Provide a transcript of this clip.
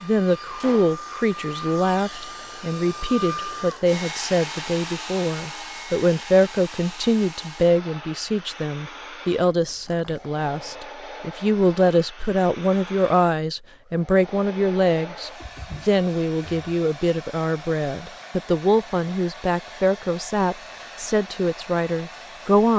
Then the cruel creatures laughed and repeated what they had said the day before. But when Ferko continued to beg and beseech them, the eldest said at last, "If you will let us put out one of your eyes and break one of your legs, then we will give you a bit of our bread." But the wolf on whose back Ferko sat said to its rider, "Go on.